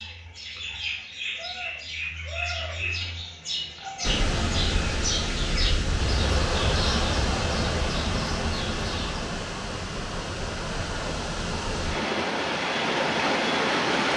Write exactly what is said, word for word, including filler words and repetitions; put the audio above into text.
(no speech)